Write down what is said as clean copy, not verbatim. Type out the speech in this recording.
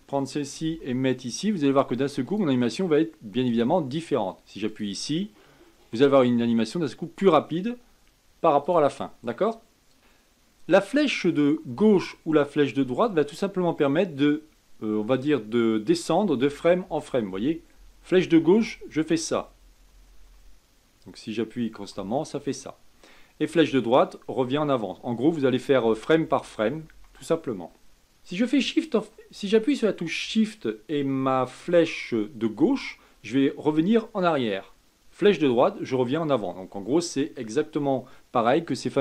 prendre celle-ci et mettre ici, vous allez voir que d'un seul coup, mon animation va être bien évidemment différente. Si j'appuie ici, vous allez avoir une animation d'un seul coup plus rapide par rapport à la fin. D'accord? La flèche de gauche ou la flèche de droite va tout simplement permettre de, on va dire, de descendre de frame en frame. Vous voyez? Flèche de gauche, je fais ça. Donc si j'appuie constamment, ça fait ça. Et flèche de droite revient en avant. En gros, vous allez faire frame par frame, tout simplement. Si je fais Shift, si j'appuie sur la touche Shift et ma flèche de gauche, je vais revenir en arrière. Flèche de droite, je reviens en avant. Donc en gros, c'est exactement pareil que ces